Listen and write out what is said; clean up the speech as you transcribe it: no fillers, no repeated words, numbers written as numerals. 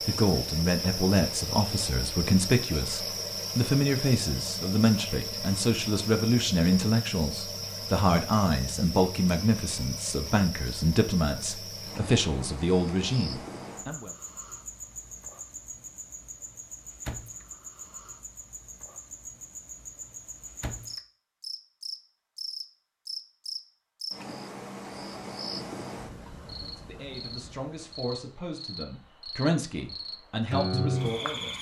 The gold and red epaulettes of officers were conspicuous, the familiar faces of the Menshevik and socialist revolutionary intellectuals, the hard eyes and bulky magnificence of bankers and diplomats, officials of the old regime, and well. The aid of the strongest force opposed to them, Kerensky, and helped to restore order.